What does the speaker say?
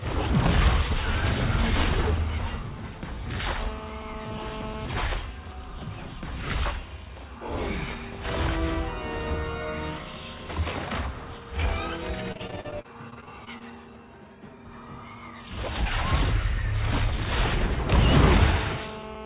(no speech)